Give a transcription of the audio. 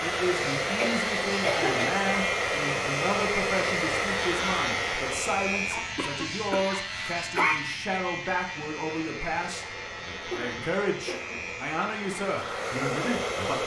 It is an easy thing for a man in another profession to speak his mind. But silence, such as yours, casting a shadow backward over your past, I encourage. I honor you, sir.